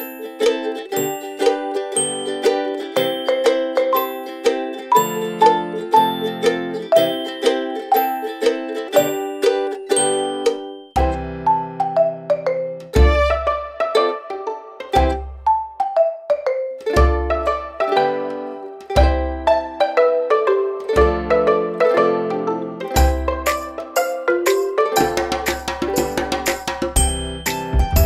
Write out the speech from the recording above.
(no speech)